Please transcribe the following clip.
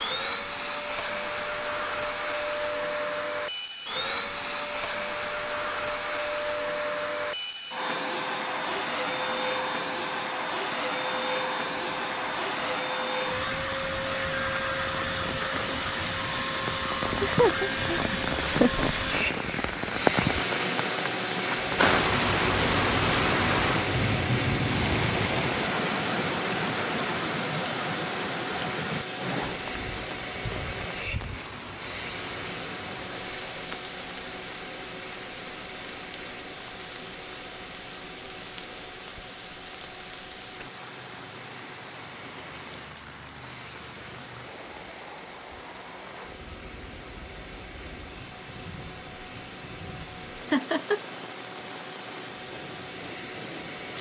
(no speech)